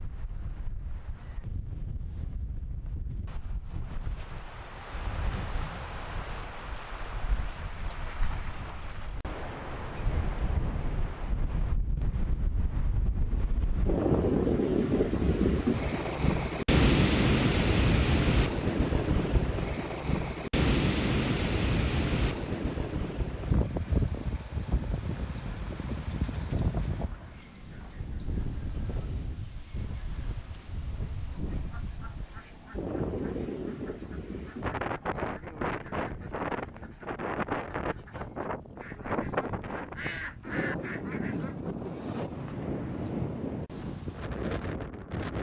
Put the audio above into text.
(no speech)